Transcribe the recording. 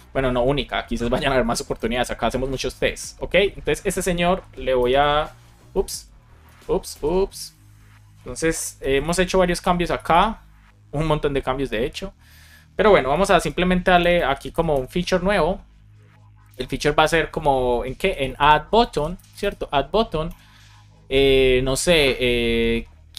Bueno, no única, quizás vayan a haber más oportunidades. Acá hacemos muchos tests, ¿ok? Entonces, este señor le voy a... Ups. Entonces, hemos hecho varios cambios acá. Un montón de cambios, de hecho. Pero bueno, vamos a simplemente darle aquí como un feature nuevo. El feature va a ser como... ¿En qué? En Add Button, ¿cierto? Add Button. No sé,